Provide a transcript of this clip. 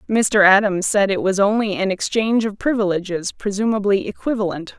Mr. Adams said it was only an exchange of privileges, presumably equivalent.